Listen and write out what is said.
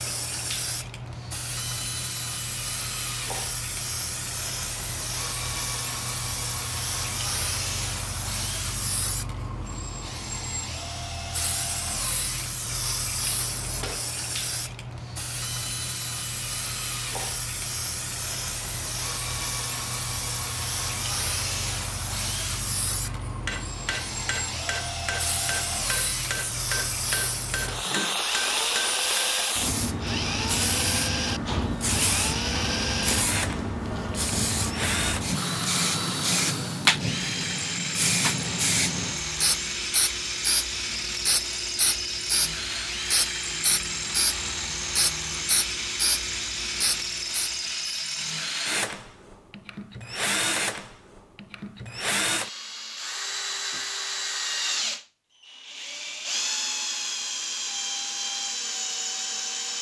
(no speech)